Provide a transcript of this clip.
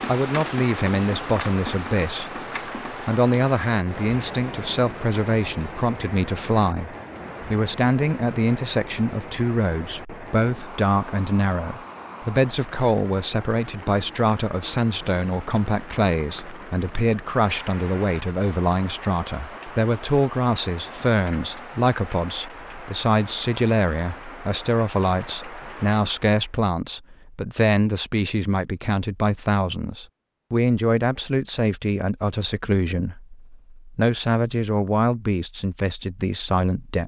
I would not leave him in this bottomless abyss, and on the other hand, the instinct of self-preservation prompted me to fly. We were standing at the intersection of two roads, both dark and narrow. The beds of coal were separated by strata of sandstone or compact clays, and appeared crushed under the weight of overlying strata. There were tall grasses, ferns, lycopods, besides Sigillaria, asterophilites, now scarce plants, but then the species might be counted by thousands. We enjoyed absolute safety and utter seclusion. No savages or wild beasts infested these silent depths.